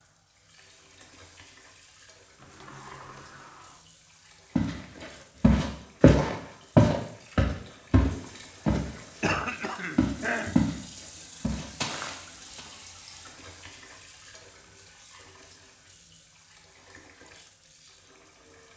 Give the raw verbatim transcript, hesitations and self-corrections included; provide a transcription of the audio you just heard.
(no speech)